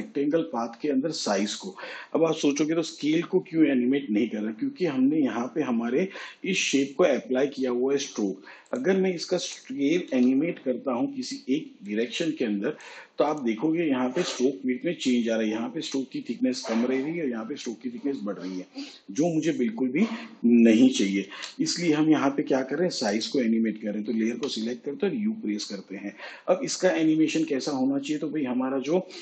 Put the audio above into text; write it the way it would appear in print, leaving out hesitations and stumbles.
Rectangle path के अंदर size को। अब आप सोचोगे तो स्केल को क्यों एनिमेट नहीं कर रहा, क्योंकि हमने यहाँ पे हमारे इस शेप को अप्लाई किया हुआ है स्ट्रोक। अगर मैं इसका स्केल एनिमेट करता हूँ किसी एक डायरेक्शन के अंदर तो आप देखोगे यहाँ पे स्ट्रोक विड्थ में चेंज आ रहा है, यहाँ पे स्ट्रोक की थिकनेस कम रह रही है और यहाँ पे स्ट्रोक की थिकनेस बढ़ रही है, जो मुझे बिल्कुल भी नहीं चाहिए। इसलिए हम यहाँ पे क्या कर रहे हैं, साइज को एनिमेट कर रहे हैं। तो लेयर को सिलेक्ट करते हैं और यू प्रेस करते हैं। अब इसका एनिमेशन कैसा होना चाहिए, तो भाई हमारा जो